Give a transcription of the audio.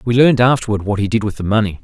We learned afterward what he did with the money.